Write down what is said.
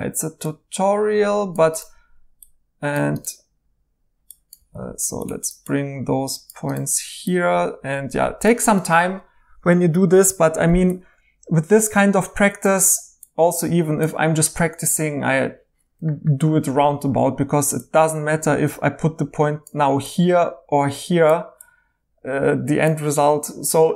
It's a tutorial, so let's bring those points here. And yeah, take some time when you do this. But I mean, with this kind of practice, also even if I'm just practicing, I do it roundabout, because it doesn't matter if I put the point now here or here, the end result. So